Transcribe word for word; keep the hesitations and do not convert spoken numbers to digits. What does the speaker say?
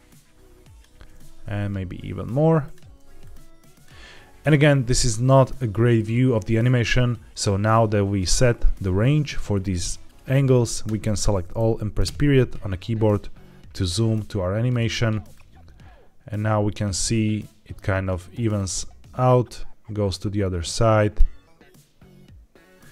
And maybe even more. And again, this is not a great view of the animation. So now that we set the range for these angles, we can select all and press period on the keyboard to zoom to our animation. And now we can see it kind of evens out, goes to the other side.